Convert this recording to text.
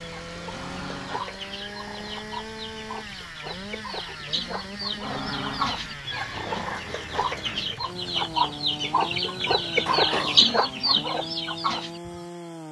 (no speech)